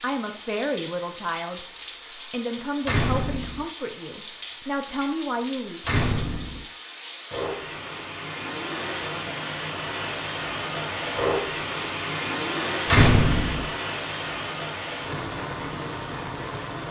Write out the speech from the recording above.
I am a fairy, little child, and am come to help and comfort you. Now tell me why you weep.